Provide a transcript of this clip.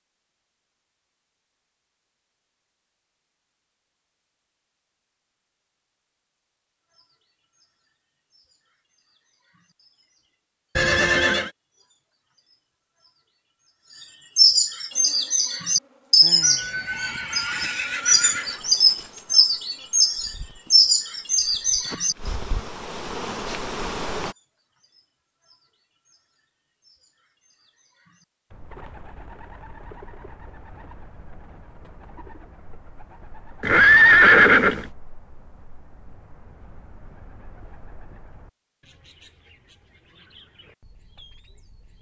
(no speech)